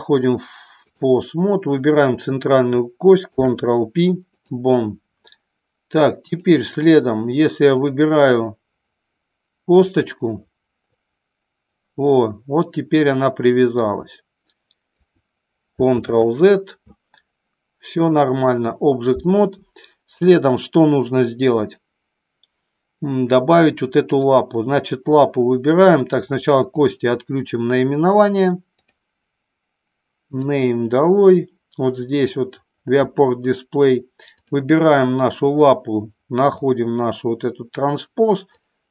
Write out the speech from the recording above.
Заходим по Smooth, выбираем центральную кость, Ctrl-P, Bone. Так, теперь следом, если я выбираю косточку, вот теперь она привязалась. Ctrl-Z, все нормально. Object Mode. Следом, что нужно сделать? Добавить вот эту лапу. Значит, лапу выбираем. Так, сначала кости отключим наименование. Name долой. Вот здесь вот Viewport Display. Выбираем нашу лапу. Находим нашу вот эту транспоз.